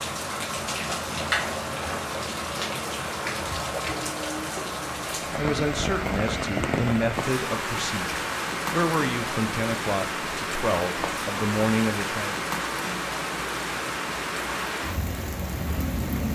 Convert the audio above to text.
I was uncertain as to the method of procedure. Where were you from 10 o'clock to 12 of the morning of the transaction?